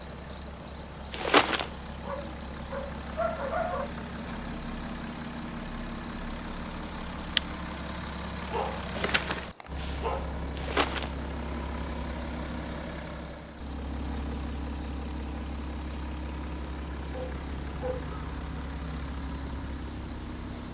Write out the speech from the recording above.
(no speech)